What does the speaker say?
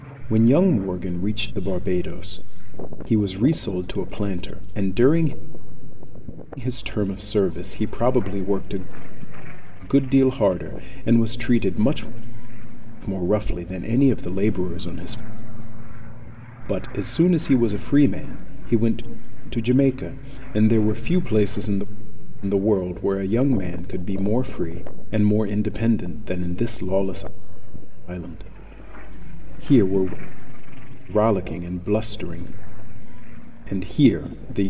When young Morgan reached the Barbados, he was resold to a planter, and during his term of service he probably worked a good deal harder and was treated much more roughly than any of the laborers on his. But as soon as he was a free man, he went to Jamaica, and there were few places in the world where a young man could be more free and more independent than in this lawless island. Here were rollicking and blustering, and here the